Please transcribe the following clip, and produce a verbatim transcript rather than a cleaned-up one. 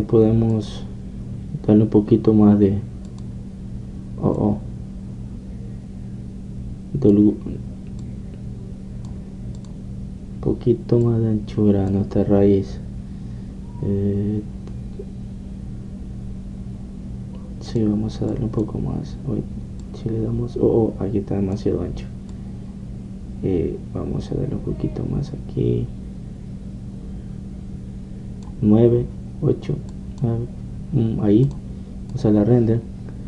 podemos darle un poquito más de oh, oh, de un poquito más de anchura a nuestra raíz. Eh, sí, vamos a darle un poco más. Hoy, si le damos oh, oh, aquí está demasiado ancho. Eh, vamos a darle un poquito más aquí. Nueve, ocho, nueve, mm, ahí vamos a la render.